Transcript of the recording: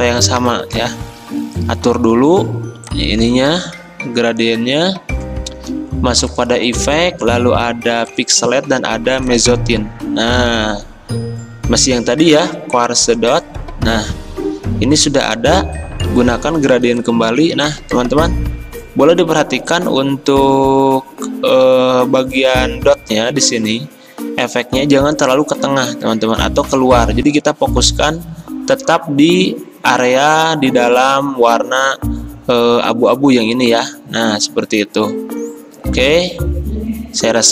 yang sama ya. Atur dulu ininya, gradiennya, masuk pada efek, lalu ada pixelate dan ada mezzotint. Nah, masih yang tadi ya, quartz dot. Nah, ini sudah ada, gunakan gradien kembali. Nah, teman-teman, boleh diperhatikan untuk bagian dotnya di sini, efeknya jangan terlalu ke tengah, teman-teman, atau keluar. Jadi kita fokuskan tetap di area di dalam warna abu-abu yang ini ya. Nah, seperti itu. Oke, saya rasa